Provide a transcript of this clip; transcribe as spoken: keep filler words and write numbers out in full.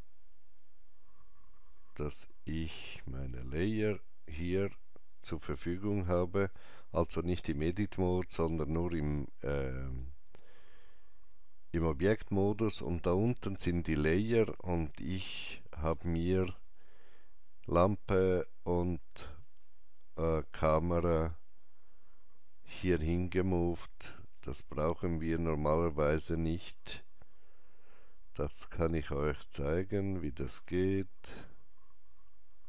dass ich meine Layer hier zur Verfügung habe, also nicht im Edit-Mode, sondern nur im, äh, im Objektmodus, und da unten sind die Layer und ich habe mir Lampe und äh, Kamera hier hingemoved. Das brauchen wir normalerweise nicht. Das kann ich euch zeigen, wie das geht.